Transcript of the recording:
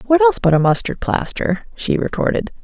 What else but a mustard plaster, she retorted.